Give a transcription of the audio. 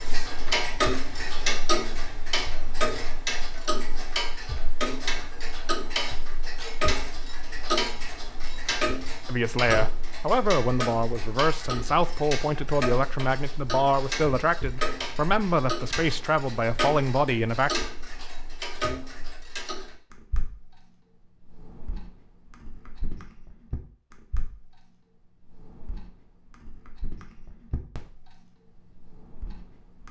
Previous layer. However, when the bar was reversed and the South Pole pointed toward the electromagnet, the bar was still attracted. Remember that the space traveled by a falling body in a vacuum.